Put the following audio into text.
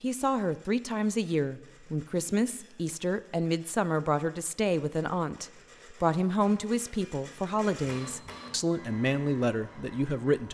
He saw her 3 times a year, when Christmas, Easter, and Midsummer brought her to stay with an aunt, brought him home to his people for holidays. Excellent and manly letter that you have written to